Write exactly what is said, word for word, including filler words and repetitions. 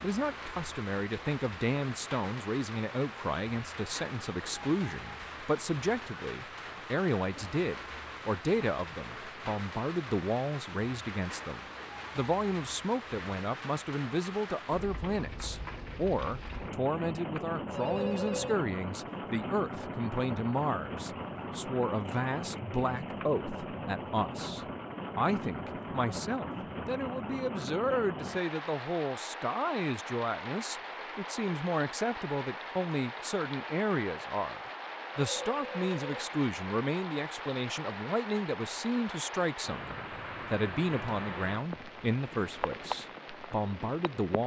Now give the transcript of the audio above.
It is not customary to think of Dan Stones raising an outcry against a sentence of exclusion, but subjectively, Aerolites did, or data of them, bombarded the walls raised against them. The volume of smoke that went up must have been visible to other planets, or, tormented with our crawlings and scurryings, the Earth complained to Mars, swore a vast black oath at us. I think, myself, that it would be absurd to say that the whole sky is gelatinous. It seems more acceptable that only certain areas are. The stark means of exclusion remained the explanation of lightning that was seen to strike something that had been upon the ground in the first place, bombarded the wall